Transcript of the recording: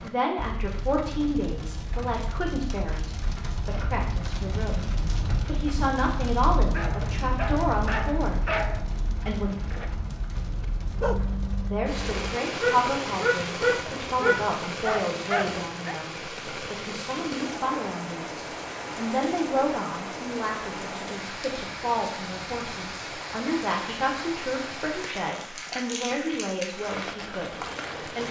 Then, after 14 days, the lad couldn't bear it, but crept into the room. But he saw nothing at all in there but a trap-door on the floor. And when there stood a great copper cauldron, which bubbled up and boiled way down there. But he saw no fire under it. And then they rode on and laughed at him to pitch a fall from their horses. Under that he got some turf for his bed, and there he lay as well as he could.